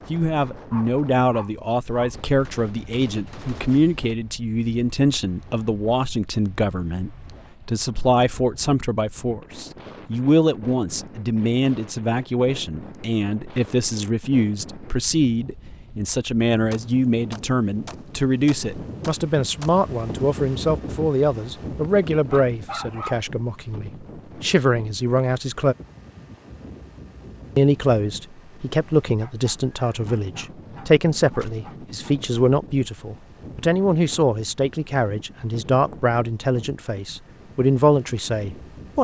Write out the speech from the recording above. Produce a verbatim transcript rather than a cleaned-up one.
You have no doubt of the authorized character of the agent who communicated to you the intention of the Washington government to supply Fort Sumter by force. You will at once demand its evacuation, and, if this is refused, proceed, in such a manner as you may determine, to reduce it. Must have been a smart one to offer himself before the others. A regular brave, said Lukashka mockingly, shivering as he wrung out his clothes. Nearly closed, he kept looking at the distant Tatar village. Taken separately, his features were not beautiful, but anyone who saw his stately carriage and his dark-browed, intelligent face would involuntarily say,